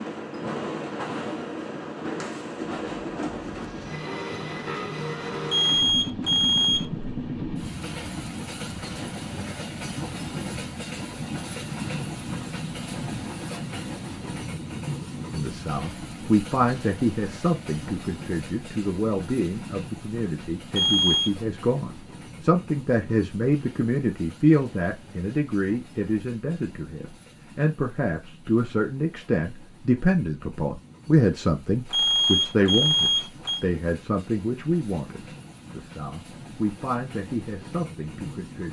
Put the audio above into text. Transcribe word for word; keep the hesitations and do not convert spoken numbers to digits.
We find that he has something to contribute to the well-being of the community into which he has gone, something that has made the community feel that, in a degree, it is indebted to him, and perhaps, to a certain extent, dependent upon. We had something which they wanted. They had something which we wanted. The South. We find that he has something to contribute